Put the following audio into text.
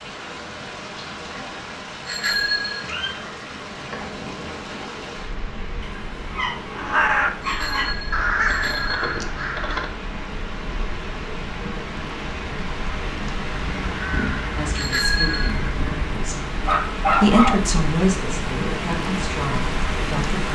He entered some noises through the captain's jaw. Dr.